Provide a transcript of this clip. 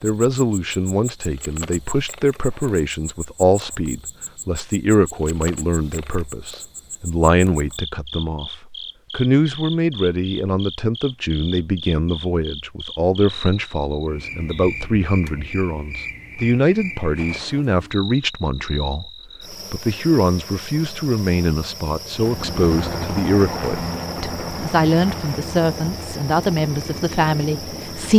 Their resolution once taken, they pushed their preparations with all speed, lest the Iroquois might learn their purpose, and lie in wait to cut them off. Canoes were made ready, and on the 10th of June they began the voyage, with all their French followers and about 300 Hurons. The united parties soon after reached Montreal, but the Hurons refused to remain in a spot so exposed to the Iroquois. As I learned from the servants and other members of the family,